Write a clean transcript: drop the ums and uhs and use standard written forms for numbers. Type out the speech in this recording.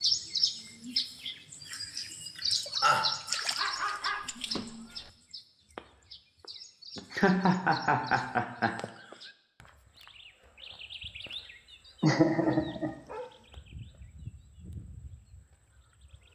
(no speech)